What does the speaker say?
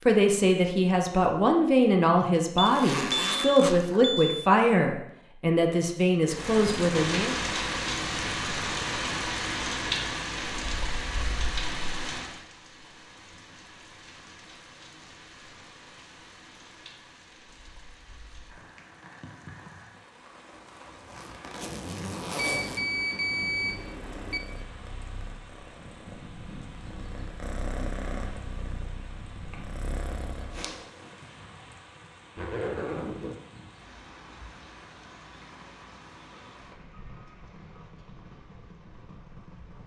For they say that he has but one vein in all his body, filled with liquid fire, and that this vein is closed with a nail.